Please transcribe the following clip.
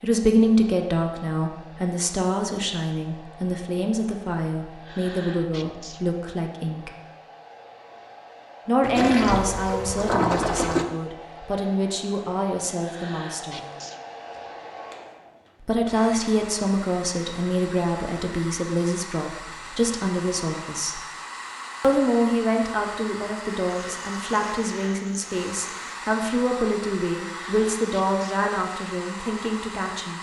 It was beginning to get dark now, and the stars were shining, and the flames of the fire made the river look like ink. Not any house, I am certain, Mr. Sanford, but in which you are yourself the master. But at last he had swum across it and made a grab at a piece of Liz's frock just under the surface. Furthermore, he went up to one of the dogs and flapped his wings in his face and flew up a little way, whilst the dog ran after him, thinking to catch him.